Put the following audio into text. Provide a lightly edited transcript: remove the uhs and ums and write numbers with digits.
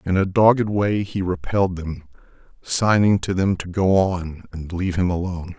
In a dogged way he repelled them, signing to them to go on and leave him alone.